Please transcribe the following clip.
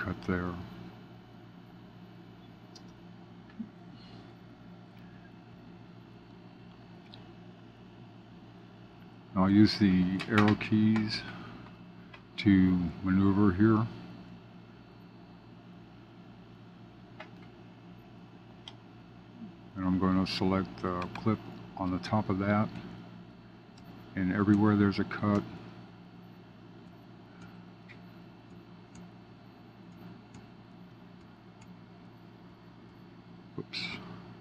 cut there. I'll use the arrow keys to maneuver here. And I'm going to select the clip on the top of that. And everywhere there's a cut,